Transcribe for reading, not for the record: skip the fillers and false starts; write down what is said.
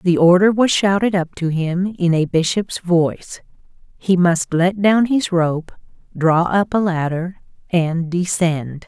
The order was shouted up to him in a bishop's voice. He must let down his rope, draw up a ladder, and descend.